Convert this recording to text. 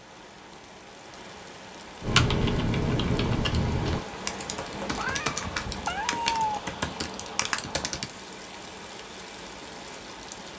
(no speech)